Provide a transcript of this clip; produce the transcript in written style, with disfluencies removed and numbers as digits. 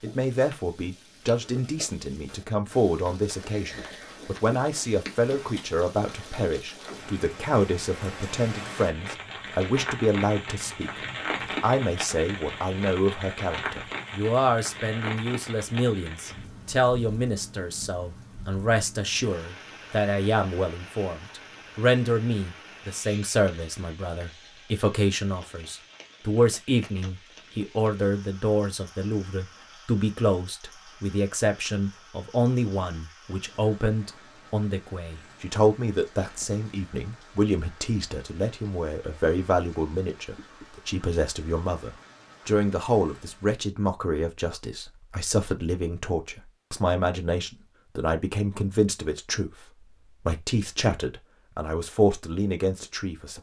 It may therefore be judged indecent in me to come forward on this occasion, but when I see a fellow creature about to perish through the cowardice of her pretended friends, I wish to be allowed to speak. I may say what I know of her character. You are spending useless millions. Tell your ministers so, and rest assured that I am well informed. Render me the same service, my brother, if occasion offers. Towards evening, he ordered the doors of the Louvre to be closed, with the exception of only one, which opened on the quay. She told me that same evening William had teased her to let him wear a very valuable miniature that she possessed of your mother. During the whole of this wretched mockery of justice, I suffered living torture. It was my imagination that I became convinced of its truth. My teeth chattered, and I was forced to lean against a tree for support.